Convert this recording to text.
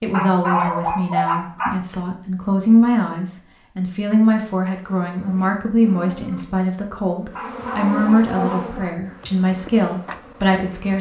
It was all over with me now, I thought, and closing my eyes, and feeling my forehead growing remarkably moist in spite of the cold, I murmured a little prayer, which in my skill, but I could scarce